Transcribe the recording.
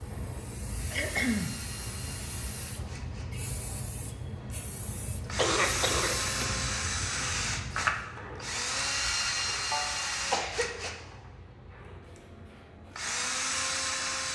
(no speech)